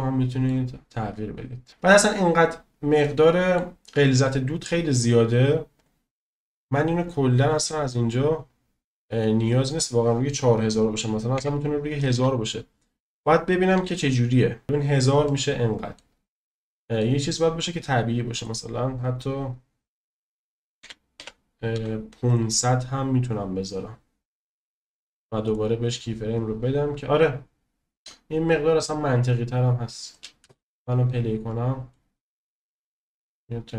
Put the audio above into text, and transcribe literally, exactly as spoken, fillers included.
هم میتونید تغییر بدید. بعد اصلا اینقدر مقدار غلظت دود خیلی زیاده، من اینو کلا اصلا از اینجا نیاز نیست واقعا روی چهار هزار باشه، مثلا اصلا میتونه روی هزار باشه. باید ببینم که چه جوریه. ببین هزار میشه اینقدر. یه چیز باید باشه که طبیعی باشه، مثلا حتی پانصد هم میتونم بذارم و دوباره بهش کیفریم رو بدم که آره این مقدار اصلا منطقی تر هم هست. منو پلی کنم